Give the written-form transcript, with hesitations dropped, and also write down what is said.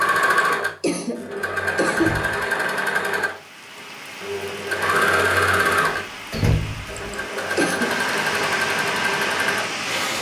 (no speech)